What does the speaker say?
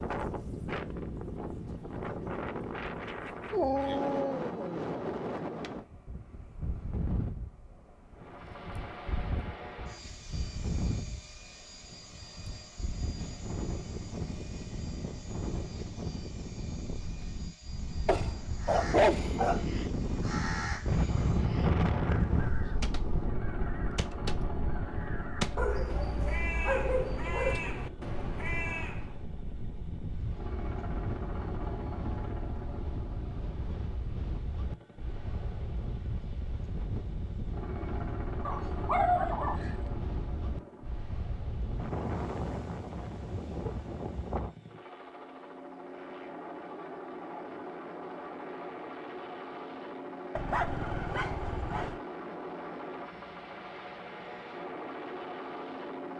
(no speech)